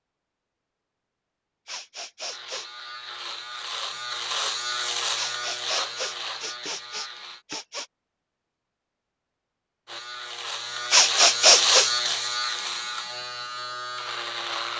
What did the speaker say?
(no speech)